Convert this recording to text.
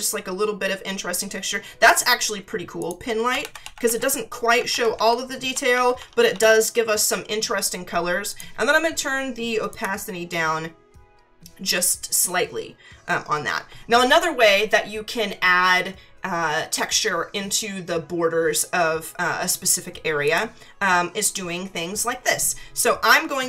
just like a little bit of interesting texture. That's actually pretty cool, Pinlight, because it doesn't quite show all of the detail, but it does give us some interesting colors. And then I'm going to turn the opacity down just slightly on that. Now, another way that you can add texture into the borders of a specific area is doing things like this. So I'm going